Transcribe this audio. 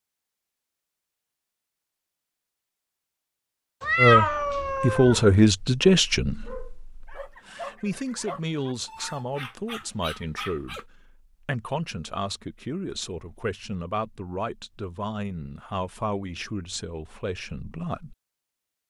if also his digestion. Methinks at meals some odd thoughts might intrude, and conscience ask a curious sort of question about the right divine, how far we should sell flesh and blood.